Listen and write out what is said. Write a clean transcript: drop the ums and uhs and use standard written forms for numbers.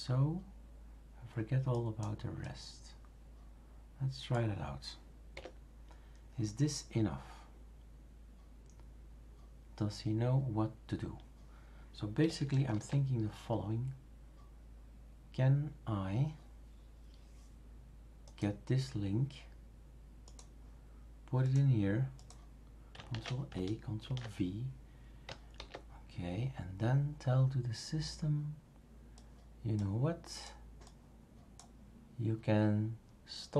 So forget all about the rest. Let's try that out. Is this enough? Does he know what to do? So basically I'm thinking the following. Can I get this link, put it in here, Control A, Control V, okay, and then tell to the system, you know what, you can stop